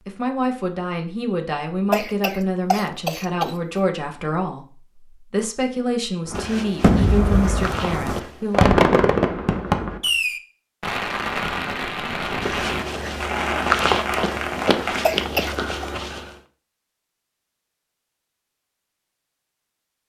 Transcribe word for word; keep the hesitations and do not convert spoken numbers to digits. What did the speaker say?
If my wife would die and he would die, we might get up another match and cut out Lord George after all. This speculation was too deep, even for Mister Karen, who liked